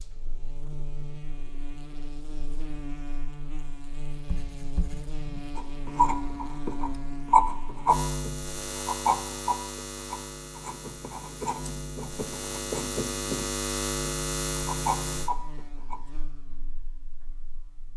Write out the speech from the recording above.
(no speech)